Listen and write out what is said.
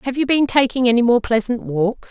Have you been taking any more pleasant walks?